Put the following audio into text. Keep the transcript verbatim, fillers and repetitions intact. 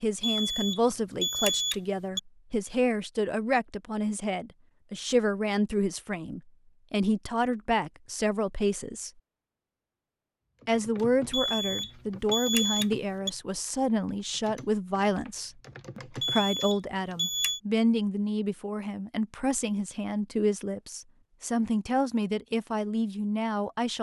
His hands convulsively clutched together. His hair stood erect upon his head. A shiver ran through his frame, and he tottered back several paces. As the words were uttered, the door behind the heiress was suddenly shut with violence, cried old Adam, bending the knee before him and pressing his hand to his lips. "Something tells me that if I leave you now, I shall